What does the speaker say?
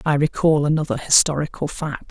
I recall another historical fact.